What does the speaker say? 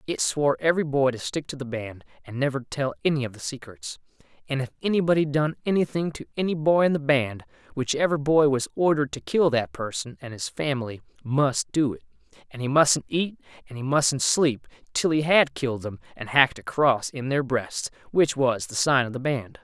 It swore every boy to stick to the band and never tell any of the secrets. And if anybody done anything to any boy in the band, whichever boy was ordered to kill that person and his family must do it. And he mustn't eat and he mustn't sleep till he had killed them and hacked a cross in their breasts, which was the sign of the band.